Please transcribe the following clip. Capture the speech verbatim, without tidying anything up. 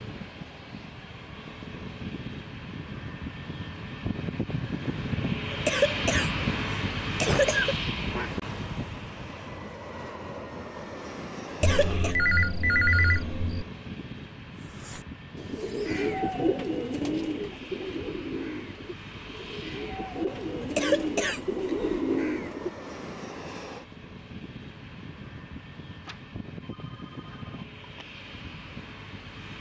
(no speech)